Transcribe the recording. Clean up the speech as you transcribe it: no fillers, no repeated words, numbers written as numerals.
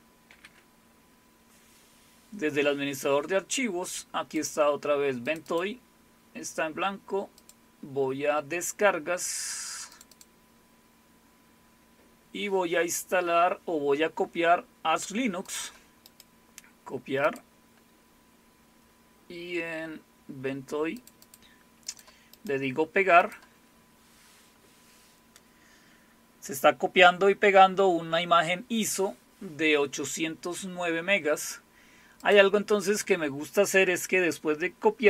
Desde el administrador de archivos, aquí está otra vez Ventoy, está en blanco. Voy a descargas y voy a instalar o voy a copiar Arch Linux. Copiar y en Ventoy le digo pegar. Se está copiando y pegando una imagen ISO de 809 megas. Hay algo entonces que me gusta hacer, es que después de copiar